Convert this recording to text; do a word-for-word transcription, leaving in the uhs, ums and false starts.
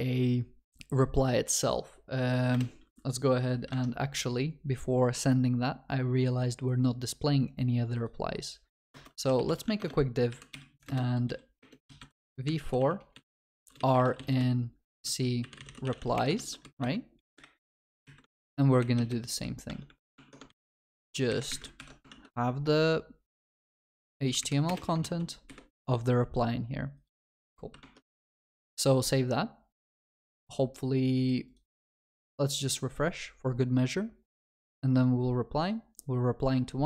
a reply itself. Um, let's go ahead and actually, before sending that, I realized we're not displaying any other replies. So let's make a quick div and v four rnc replies, right? And we're gonna do the same thing. Just have the H T M L content of the reply in here. Cool. So save that. Hopefully, let's just refresh for good measure. And then we'll reply. We're replying to one.